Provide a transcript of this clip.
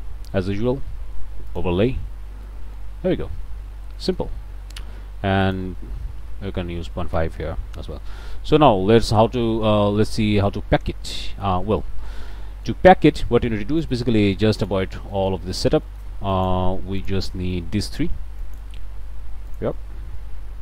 as usual. Overlay. There we go. Simple. And we can use 0.5 here as well. So now let's see how to pack it. Well, to pack it, what you need to do is basically just avoid all of this setup. We just need these three. Yep.